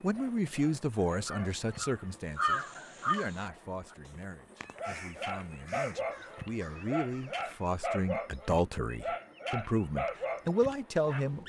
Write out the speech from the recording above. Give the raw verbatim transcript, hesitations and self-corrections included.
When we refuse divorce under such circumstances, we are not fostering marriage, as we fondly imagine. We are really fostering adultery. Improvement. And will I tell him